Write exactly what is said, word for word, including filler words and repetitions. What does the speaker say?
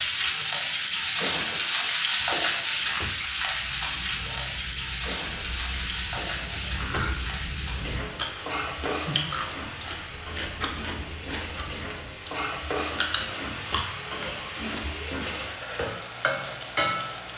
(no speech)